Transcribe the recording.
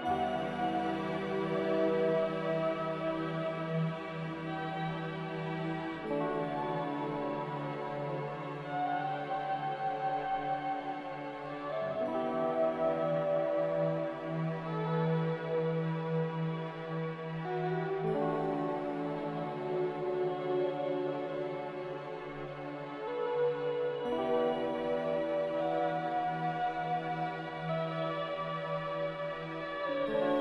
(no speech)